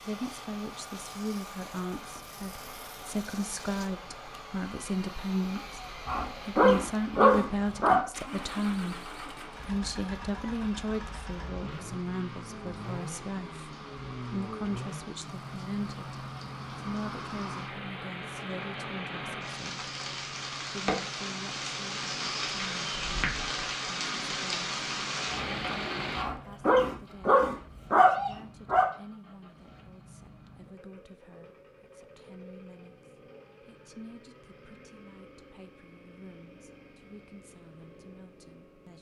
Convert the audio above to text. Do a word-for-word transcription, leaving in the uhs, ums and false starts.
limits by which this room of her aunt's had circumscribed Margaret's independence had been silently rebelled against at the time, and she had doubly enjoyed the free walks and rambles of her forest life, and the contrast which they presented. So Margaret Kelsey began slowly to undress herself, giving the full luxury of the time to read Passed the day, she doubted any one of that old set ever thought of her, except Henry Lennox. Yet she needed the pretty light paper in the rooms to reconcile them to Milton.